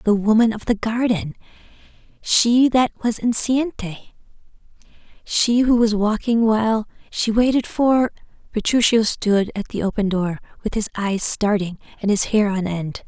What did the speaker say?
the woman of the garden, she that was enceinte, she who was walking while she waited for... Petruchio stood at the open door with his eyes starting and his hair on end.